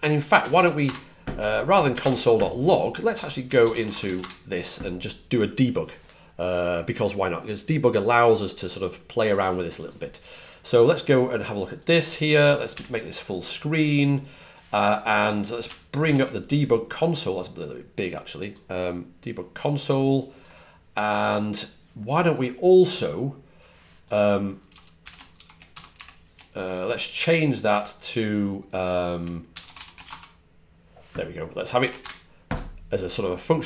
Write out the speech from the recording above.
And in fact, why don't we, rather than console.log, let's actually go into this and just do a debug. Because why not? Because debug allows us to sort of play around with this a little bit. So let's go and have a look at this here. Let's make this full screen. And let's bring up the debug console. That's a little bit big, actually. Debug console. And why don't we also... let's change that to... there we go. Let's have it as a sort of a function.